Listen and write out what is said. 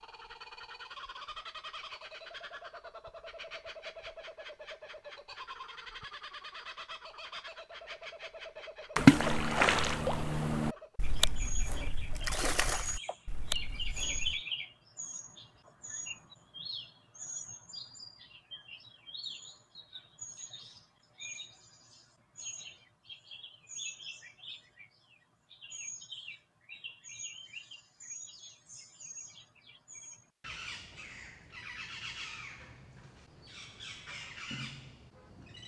(no speech)